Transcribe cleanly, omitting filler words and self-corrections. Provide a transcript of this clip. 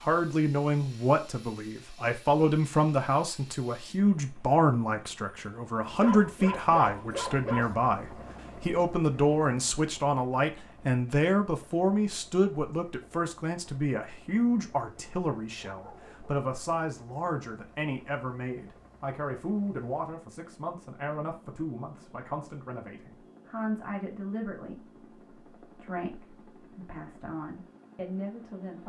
Hardly knowing what to believe, I followed him from the house into a huge barn-like structure over 100 feet high which stood nearby. He opened the door and switched on a light, and there before me stood what looked at first glance to be a huge artillery shell, but of a size larger than any ever made. I carry food and water for 6 months and air enough for 2 months by constant renovating. Hans eyed it deliberately, drank, and passed on. He had never till then